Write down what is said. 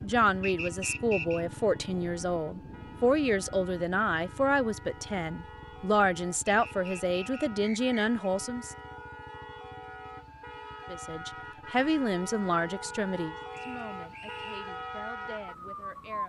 John Reed was a schoolboy of 14 years old, 4 years older than I, for I was but 10, large and stout for his age, with a dingy and unwholesome visage, heavy limbs, and large extremities. At this moment, a Katie fell dead with her arrow.